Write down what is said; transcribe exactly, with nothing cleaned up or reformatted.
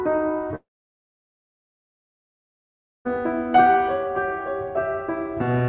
(no speech)